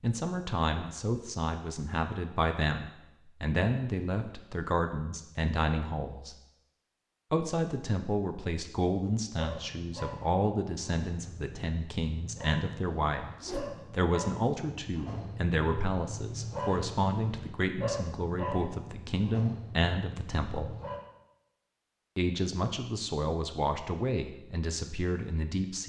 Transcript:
In summertime, Southside was inhabited by them, and then they left their gardens and dining halls. Outside the temple were placed golden statues of all the descendants of the 10 kings and of their wives. There was an altar too, and there were palaces, corresponding to the greatness and glory both of the kingdom and of the temple. Ages much of the soil was washed away and disappeared in the deep sea.